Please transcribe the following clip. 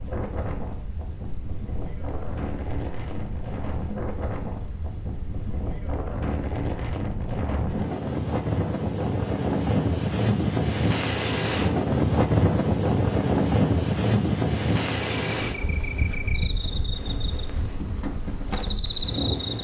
(no speech)